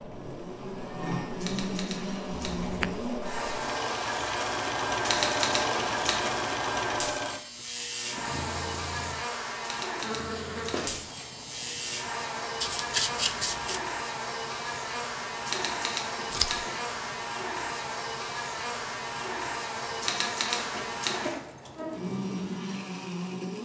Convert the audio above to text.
(no speech)